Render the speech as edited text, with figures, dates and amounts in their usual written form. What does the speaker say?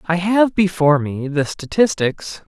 I have before me the statistics